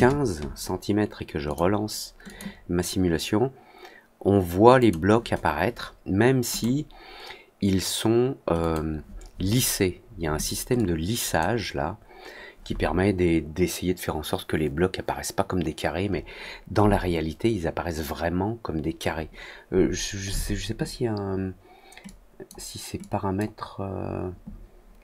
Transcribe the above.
15 cm et que je relance ma simulation, on voit les blocs apparaître, même si ils sont lissés. Il y a un système de lissage là, qui permet d'essayer de faire en sorte que les blocs apparaissent pas comme des carrés, mais dans la réalité, ils apparaissent vraiment comme des carrés. Je sais pas si ces paramètres